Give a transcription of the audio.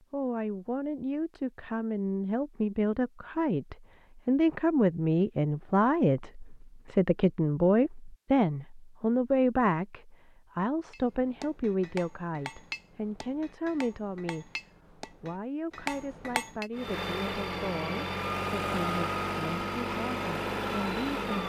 "Oh, I wanted you to come and help me build a kite, and then come with me and fly it," said the kitten boy. "Then, on the way back, I'll stop and help you with your kite. And can you tell me, Tommy, why your kite is like Buddy the little boy? Because he has plenty of water and we can